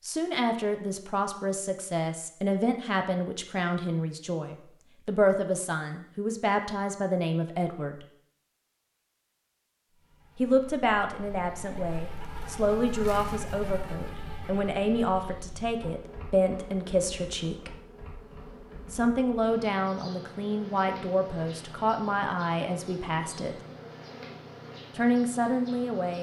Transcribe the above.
Soon after this prosperous success, an event happened which crowned Henry's joy: the birth of a son, who was baptized by the name of Edward. He looked about in an absent way, slowly drew off his overcoat, and when Amy offered to take it, bent and kissed her cheek. Something low down on the clean white doorpost caught my eye as we passed it. Turning suddenly away,